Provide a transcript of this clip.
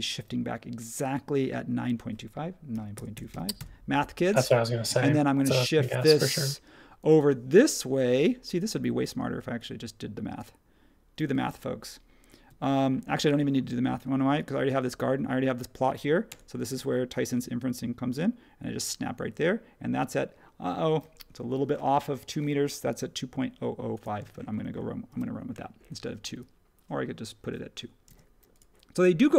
shifting back exactly at 9.25. Math kids. That's what I was going to say. And then I'm going to shift this over this way. See, this would be way smarter if I actually just did the math. Do the math, folks. Actually, I don't even need to do the math. You know why? Because I already have this garden. I already have this plot here. So this is where Tyson's inferencing comes in. And I just snap right there. And that's at, it's a little bit off of 2 meters. That's at 2.005. But I'm going to run with that instead of 2. Or I could just put it at 2. So they do go